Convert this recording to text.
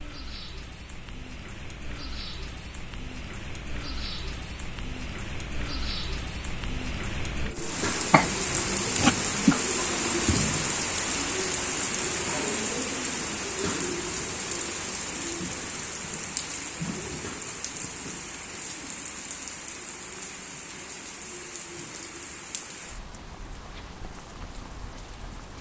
(no speech)